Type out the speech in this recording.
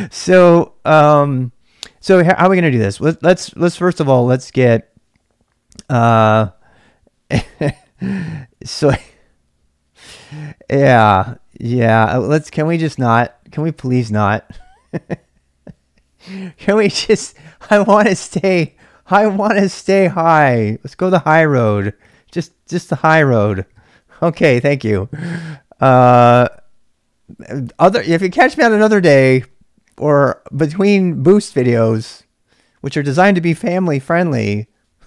So how are we going to do this? Let's first of all, let's get, can we please not? Can we just, I want to stay high. Let's go the high road. Just the high road. Okay, thank you. If you catch me on another day or between boost videos, which are designed to be family friendly,